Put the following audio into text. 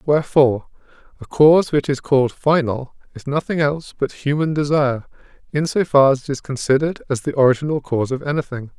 Wherefore, a cause which is called final is nothing else but human desire, insofar as it is considered as the original cause of anything.